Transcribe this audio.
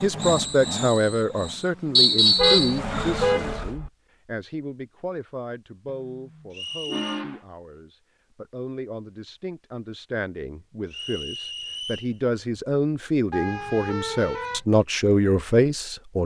His prospects, however, are certainly improved this season, as he will be qualified to bowl for the whole 2 hours, but only on the distinct understanding with Phyllis that he does his own fielding for himself. Not show your face or